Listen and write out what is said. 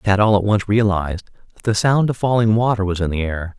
had all at once realized that the sound of falling water was in the air,